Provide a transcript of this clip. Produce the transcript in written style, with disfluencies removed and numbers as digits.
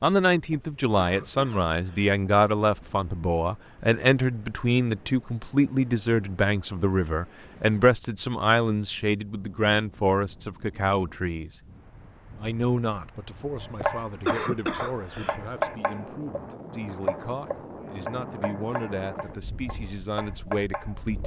On the 19th of July, at sunrise, the jangada left Fonteboa and entered between the two completely deserted banks of the river, and breasted some islands shaded with the grand forests of cacao trees. "I know not, but to force my father to get rid of Torres would perhaps be imprudent. It is easily caught. It is not to be wondered at that the species is on its way to complete